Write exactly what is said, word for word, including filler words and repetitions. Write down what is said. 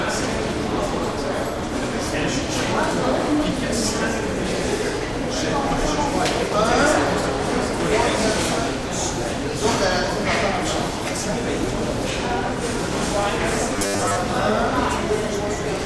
(no speech)